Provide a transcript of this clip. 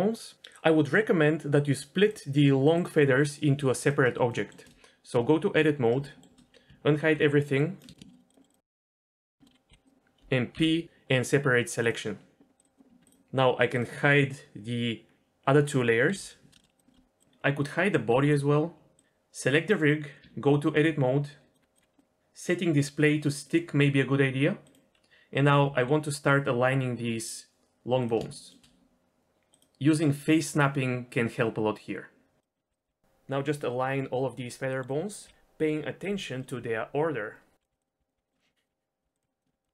I would recommend that you split the long feathers into a separate object. So go to edit mode, unhide everything, and P and separate selection. Now I can hide the other two layers. I could hide the body as well. Select the rig, go to edit mode. Setting display to stick may be a good idea. And now I want to start aligning these long bones. Using face snapping can help a lot here. Now just align all of these feather bones, paying attention to their order.